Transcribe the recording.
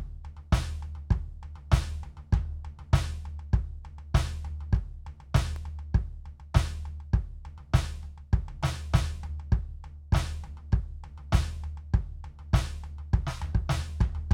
(no speech)